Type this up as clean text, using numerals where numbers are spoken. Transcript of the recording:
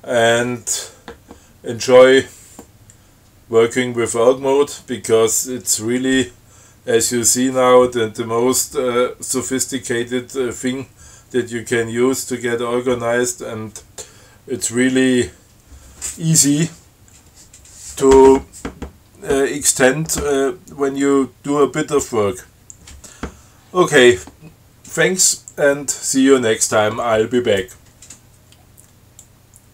and enjoy working with World Mode, because it's really, as you see now, the most sophisticated thing that you can use to get organized, and it's really easy to extend when you do a bit of work. Okay, thanks and see you next time. I'll be back.